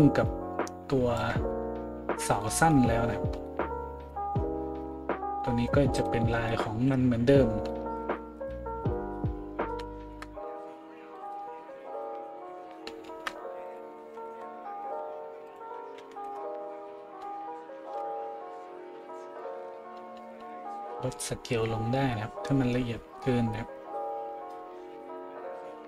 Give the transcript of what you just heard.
กับตัวเสาสั้นแล้วนะตัวนี้ก็จะเป็นลายของมันเหมือนเดิมลดสเกลลงได้นะครับถ้ามันละเอียดเกินนะครับ